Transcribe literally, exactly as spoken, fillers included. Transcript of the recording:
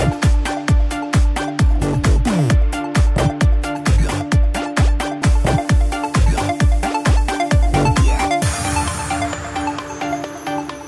(no speech)